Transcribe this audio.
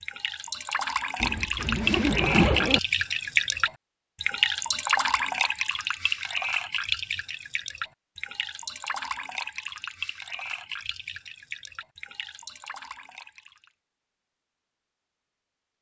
(no speech)